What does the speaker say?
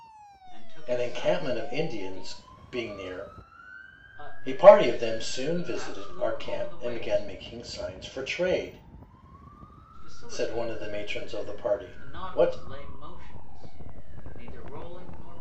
an encampment of Indians being near, a party of them soon visited our camp and began making signs for trade. Said one of the matrons of the party. "What?